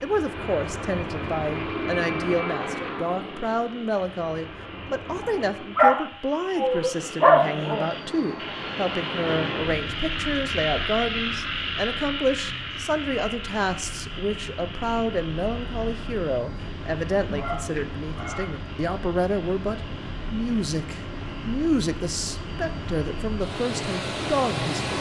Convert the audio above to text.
It was, of course, tenanted by an ideal master, dark, proud, and melancholy, but oddly enough, Gilbert Blythe persisted in hanging about too, helping her arrange pictures, lay out gardens, and accomplish sundry other tasks which a proud and melancholy hero evidently considered beneath his dignity. The operetta were but music, the spectre that from the first had dogged his